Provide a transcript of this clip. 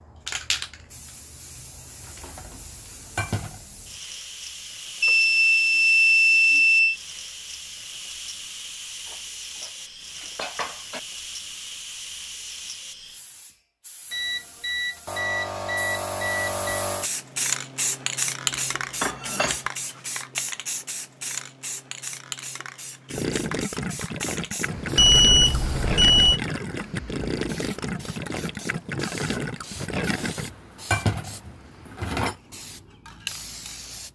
(no speech)